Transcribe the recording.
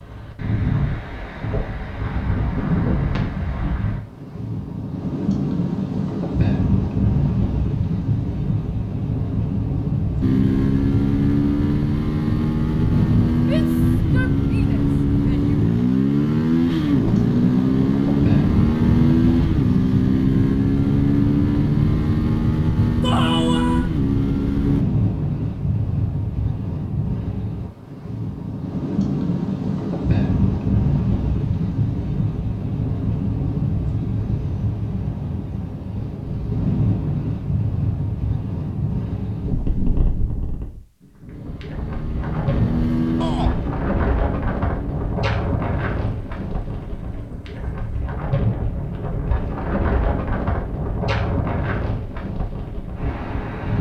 (no speech)